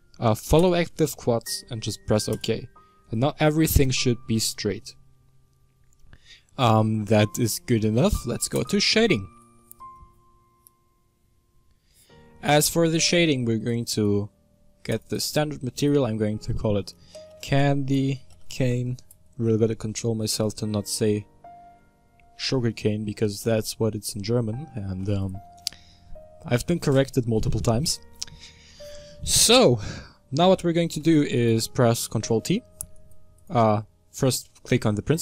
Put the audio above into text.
Follow active quads and just press OK. And now everything should be straight. That is good enough. Let's go to shading. As for the shading, we're going to get the standard material. I'm going to call it candy cane. Really gotta control myself to not say sugar cane, because that's what it's in German, and I've been corrected multiple times. So now what we're going to do is press Ctrl T. First click on the print